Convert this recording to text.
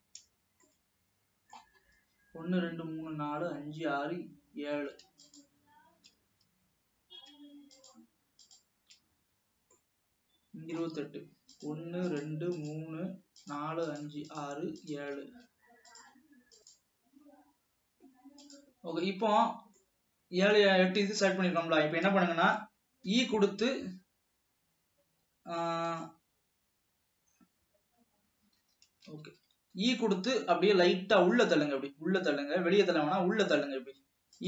1 2 3 4 5 6 7 28 1 2 3 4 5 6 7. Okay, இப்போ 7 8 இது select பண்ணிருக்கோம்ல. இப்போ என்ன பண்ணுங்கன்னா இ கொடுத்து ஓகே இ கொடுத்து அப்படியே லைட்டா உள்ள தள்ளுங்க. அப்படி உள்ள தள்ளுங்க, வெளியே தள்ள வேணா, உள்ள தள்ளுங்க. இப்படி